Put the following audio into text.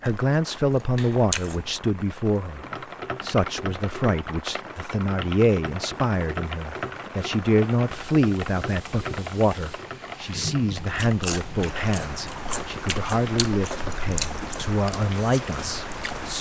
Her glance fell upon the water which stood before her. Such was the fright which the Thénardier inspired in her, that she dared not flee without that bucket of water. She seized the handle with both hands. She could hardly lift the pail. "You are unlike us.